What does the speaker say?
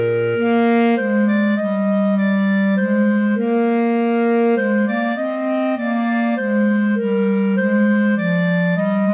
(no speech)